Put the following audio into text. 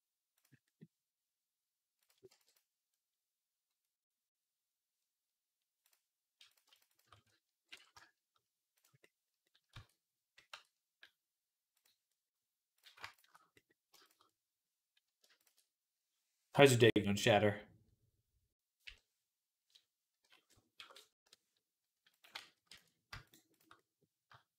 How's your day going, Shatter?